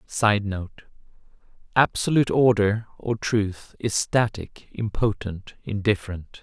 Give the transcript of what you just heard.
Side note: absolute order or truth is static, impotent, indifferent.